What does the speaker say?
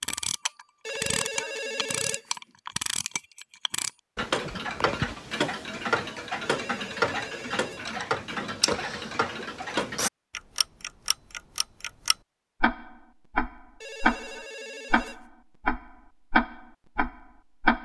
(no speech)